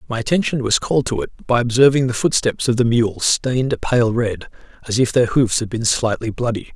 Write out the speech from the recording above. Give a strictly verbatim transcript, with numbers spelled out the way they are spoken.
My attention was called to it by observing the footsteps of the mule stained a pale red, as if their hoofs had been slightly bloody.